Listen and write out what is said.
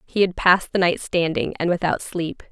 He had passed the night standing and without sleep,